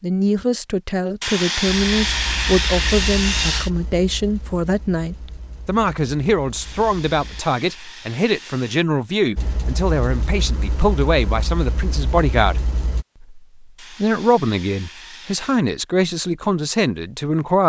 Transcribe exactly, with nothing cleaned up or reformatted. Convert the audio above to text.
The nearest hotel to the terminus would offer them accommodation for that night. The markers and heralds thronged about the target and hid it from the general view until they were impatiently pulled away by some of the prince's bodyguard. Then at Robin again. His Highness graciously condescended to inquire